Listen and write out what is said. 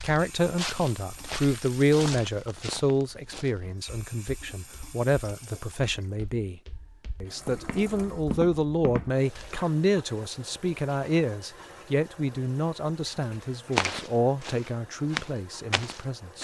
Character and conduct prove the real measure of the soul's experience and conviction, whatever the profession may be. That even although the Lord may come near to us and speak in our ears, yet we do not understand his voice or take our true place in his presence.